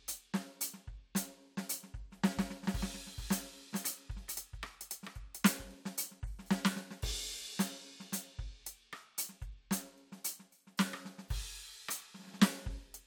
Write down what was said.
(no speech)